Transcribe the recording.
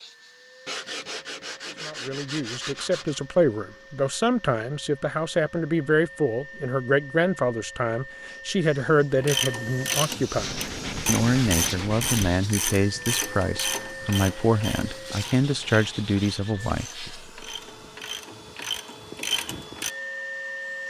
Not really used except as a playroom, though sometimes, if the house happened to be very full, in her great-grandfather's time, she had heard that it had been occupied. Ignoring nature, love the man who pays this price from my poor hand. I can discharge the duties of a wife.